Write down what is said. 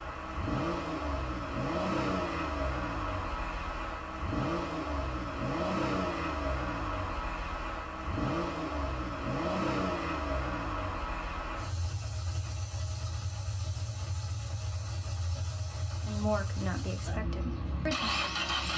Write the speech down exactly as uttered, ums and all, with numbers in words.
And more could not be expected.